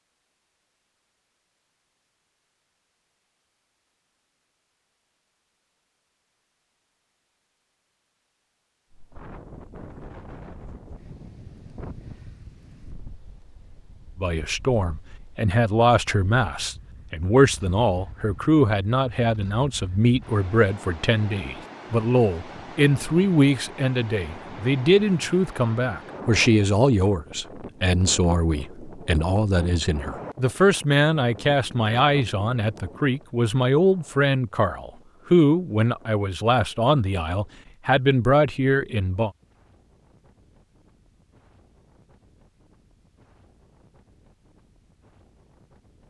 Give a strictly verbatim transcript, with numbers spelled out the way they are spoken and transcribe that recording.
by a storm and had lost her mast, and worse than all, her crew had not had an ounce of meat or bread for ten days. But lo, in three weeks and a day, they did in truth come back. For she is all yours, and so are we, and all that is in her. The first man I cast my eyes on at the creek was my old friend Carl, who, when I was last on the isle, had been brought here in bond.